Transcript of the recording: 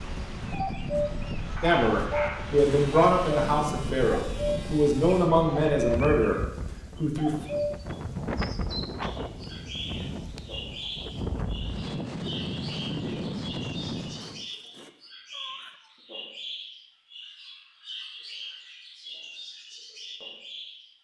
Thamur, who had been brought up in the house of Pharaoh, who was known among men as a murderer, who through